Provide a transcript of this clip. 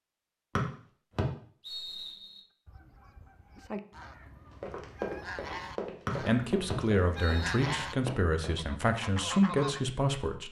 And keeps clear of their intrigues, conspiracies and factions, soon gets his passport.